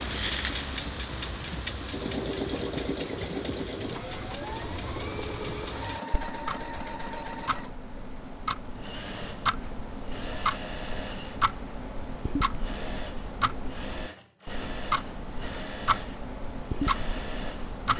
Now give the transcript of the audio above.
(no speech)